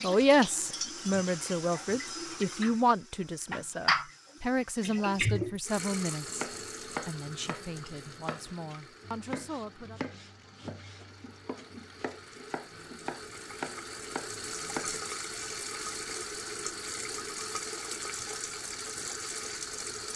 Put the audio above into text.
"Oh yes," murmured Sir Wilfrid, "if you want to dismiss her." Paroxysm lasted for several minutes, and then she fainted once more. Montresor put up...